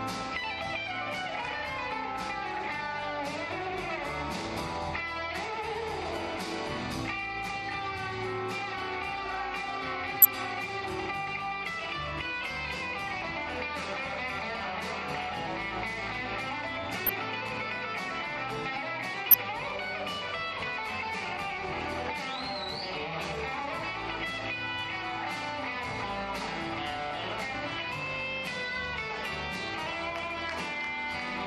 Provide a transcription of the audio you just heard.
(no speech)